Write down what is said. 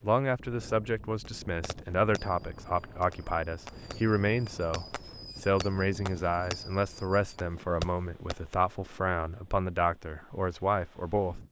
Long after the subject was dismissed and other topics occupied us, he remained so, seldom raising his eyes, unless to rest them for a moment with a thoughtful frown upon the doctor or his wife or both.